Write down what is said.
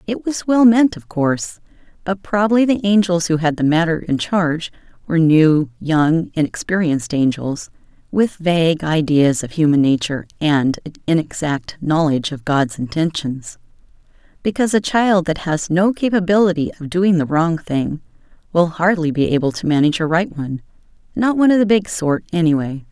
It was well meant, of course, but probably the angels who had the matter in charge were new, young, inexperienced angels with vague ideas of human nature and an inexact knowledge of God's intentions. Because a child that has no capability of doing the wrong thing will hardly be able to manage a right one, not one of the big sort anyway.